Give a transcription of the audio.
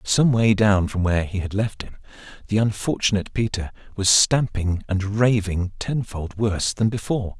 Some way down from where he had left him, the unfortunate Peter was stamping and raving tenfold worse than before.